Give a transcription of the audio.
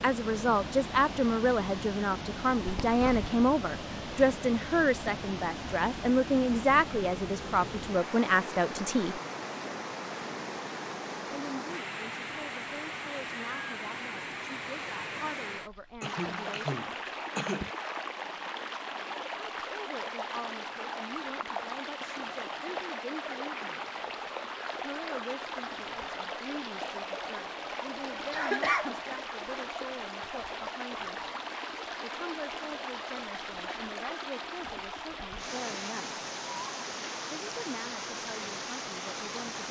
As a result, just after Marilla had driven off to Carmody, Diana came over, dressed in her second-best dress and looking exactly as it is proper to look when asked out to tea. And indeed, when she told the whole story to Matthew that night, she did that heartily over Anne's situation. I told her it was all a mistake and you weren't to blame, but she just simply didn't believe me. Marilla whisked into the kitchen, grievously disturbed, leaving a very much distracted little Shirley and the cook behind her. The tumbler filled with generous ones, and the raspberry cordial was certainly very nice. Isn't it manners to tell your company that you're going to